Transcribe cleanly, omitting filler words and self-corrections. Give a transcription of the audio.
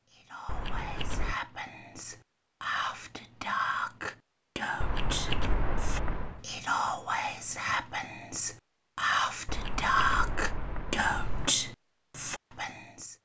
It always happens after dark. Don't. It always happens after dark. Don't. Happens.